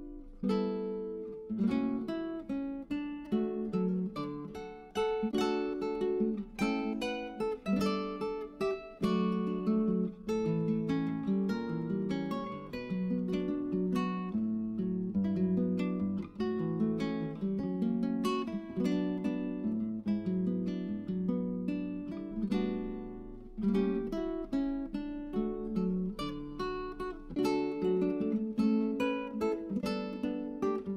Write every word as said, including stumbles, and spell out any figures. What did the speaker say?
(no speech)